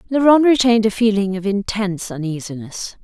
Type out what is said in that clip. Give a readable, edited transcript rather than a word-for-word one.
LeRon retained a feeling of intense uneasiness.